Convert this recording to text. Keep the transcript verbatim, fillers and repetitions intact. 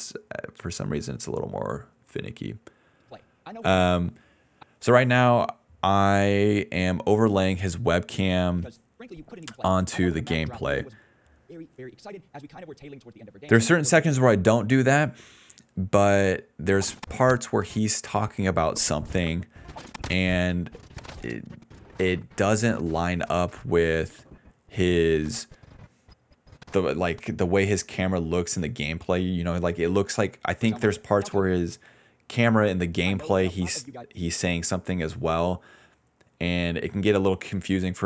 uh, for some reason it's a little more finicky. Um, so right now I am overlaying his webcam onto the gameplay. There are certain sections where I don't do that, but there's parts where he's talking about something and it, it doesn't line up with his the like the way his camera looks in the gameplay. You know, like it looks like, I think there's parts where his camera in the gameplay he's he's saying something as well, and it can get a little confusing for